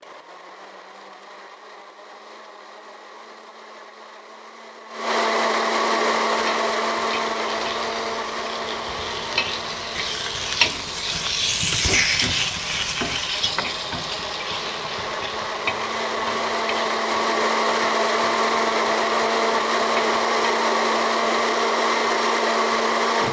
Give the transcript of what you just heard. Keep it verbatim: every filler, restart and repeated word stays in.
(no speech)